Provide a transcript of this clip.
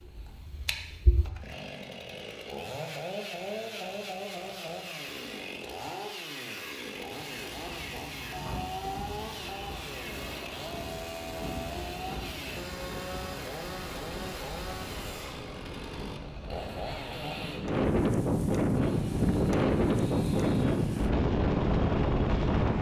(no speech)